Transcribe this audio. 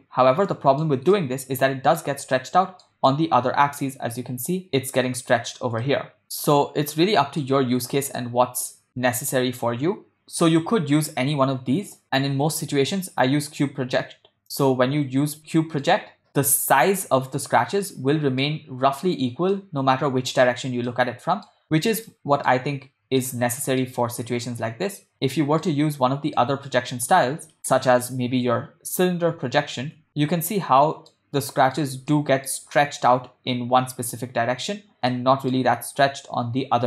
However, the problem with doing this is that it does get stretched out on the other axes. As you can see, it's getting stretched over here. So it's really up to your use case and what's necessary for you. So you could use any one of these, and in most situations I use Cube Project. So when you use Cube Project, the size of the scratches will remain roughly equal no matter which direction you look at it from, which is what I think is necessary for situations like this. If you were to use one of the other projection styles, such as maybe your cylinder projection, you can see how the scratches do get stretched out in one specific direction and not really that stretched on the other